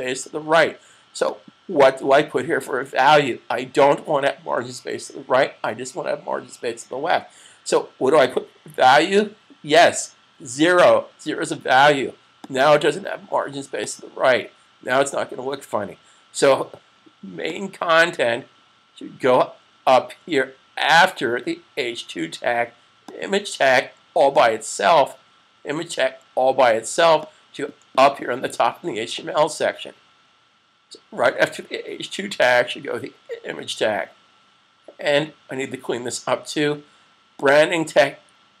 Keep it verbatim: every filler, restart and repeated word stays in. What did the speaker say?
space to the right. So what do I put here for a value? I don't want to have margin space to the right. I just want to have margin space to the left. So what do I put for value? Yes, zero. Zero is a value. Now it doesn't have margin space to the right. Now it's not going to look funny. So main content should go up here after the H two tag. Image tag all by itself. Image tag all by itself to up here on the top of the H T M L section. So right after the H two tag should go the image tag. And I need to clean this up too. Branding tag